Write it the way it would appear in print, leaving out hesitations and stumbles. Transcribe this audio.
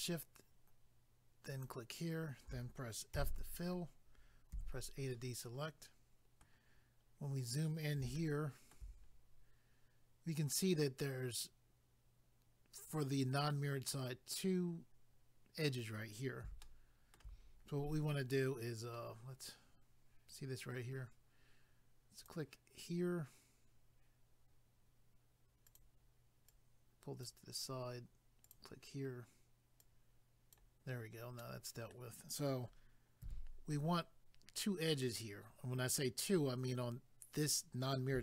Shift, then click here, then press F to fill, press A to deselect. When we zoom in here, we can see that there's, for the non-mirrored side, 2 edges right here. So what we want to do is, let's see this right here. Let's click here, pull this to the side, click here. There we go. Now that's dealt with. So we want 2 edges here. And when I say 2, I mean on this non-mirrored